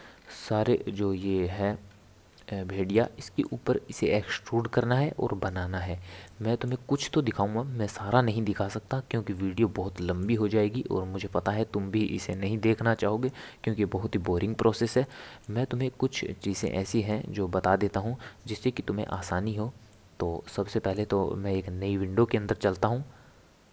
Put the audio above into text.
सारे जो ये है भेड़िया, इसके ऊपर इसे एक्सट्रूड करना है और बनाना है। मैं तुम्हें कुछ तो दिखाऊंगा, मैं सारा नहीं दिखा सकता क्योंकि वीडियो बहुत लंबी हो जाएगी और मुझे पता है तुम भी इसे नहीं देखना चाहोगे क्योंकि बहुत ही बोरिंग प्रोसेस है। मैं तुम्हें कुछ चीज़ें ऐसी हैं जो बता देता हूँ जिससे कि तुम्हें आसानी हो। तो सबसे पहले तो मैं एक नई विंडो के अंदर चलता हूँ।